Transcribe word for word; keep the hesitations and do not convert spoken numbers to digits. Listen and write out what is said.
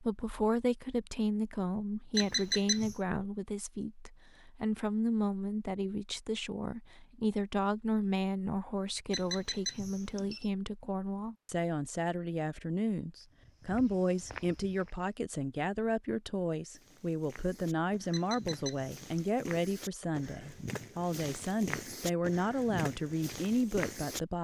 But before they could obtain the comb, he had regained the ground with his feet, and from the moment that he reached the shore, neither dog nor man nor horse could overtake him until he came to Cornwall. Say on Saturday afternoons, "Come, boys, empty your pockets and gather up your toys. We will put the knives and marbles away and get ready for Sunday." All day Sunday, they were not allowed to read any book but the Bible.